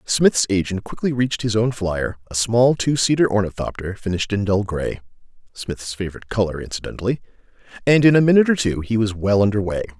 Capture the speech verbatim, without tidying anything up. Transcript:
Smith's agent quickly reached his own flyer, a small two-seater ornithopter finished in dull gray. Smith's favorite color, incidentally. And in a minute or two, he was well underway.